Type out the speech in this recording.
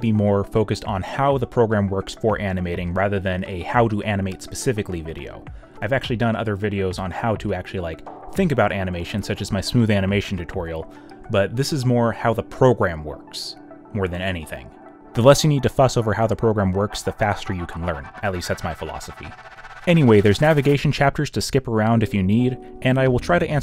be more focused on how the program works for animating rather than a how to animate specifically video. I've actually done other videos on how to actually think about animation, such as my smooth animation tutorial, but this is more how the program works, more than anything. The less you need to fuss over how the program works, the faster you can learn. At least that's my philosophy. Anyway, there's navigation chapters to skip around if you need, and I will try to answer